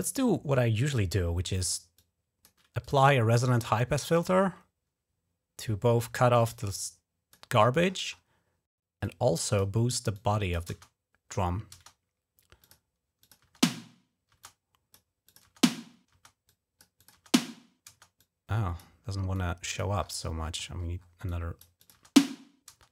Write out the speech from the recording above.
Let's do what I usually do, which is apply a resonant high-pass filter to both cut off the garbage and also boost the body of the drum. Oh, doesn't want to show up so much. I need another.